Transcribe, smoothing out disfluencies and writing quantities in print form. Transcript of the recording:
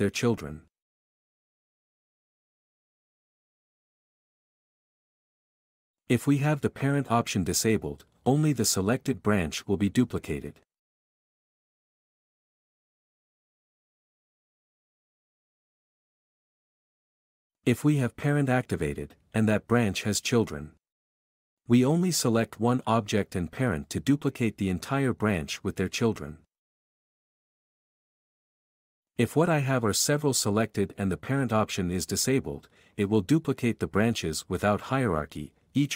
their children. If we have the parent option disabled, only the selected branch will be duplicated. If we have parent activated, and that branch has children, we only select one object and parent to duplicate the entire branch with their children. If what I have are several selected and the parent option is disabled, it will duplicate the branches without hierarchy, each